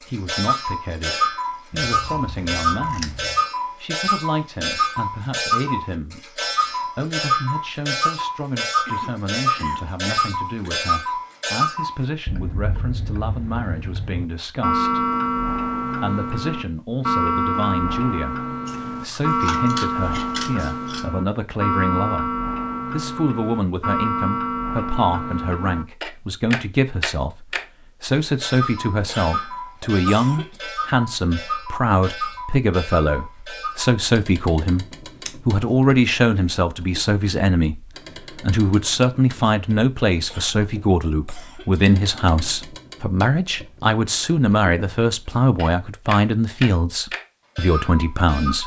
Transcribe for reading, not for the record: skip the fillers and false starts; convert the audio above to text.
He was not pig-headed. He was a promising young man. She could have liked him, and perhaps aided him, only that he had shown so strong a determination to have nothing to do with her. As his position with reference to love and marriage was being discussed, and the position also of the divine Julia, Sophie hinted her fear of another Clavering lover. This fool of a woman, with her income, her park, and her rank, was going to give herself, so said Sophie to herself, to a young, handsome, proud pig of a fellow, so Sophie called him, who had already shown himself to be Sophie's enemy, and who would certainly find no place for Sophie Gordeloup within his house. For marriage, I would sooner marry the first ploughboy I could find in the fields. Of your £20,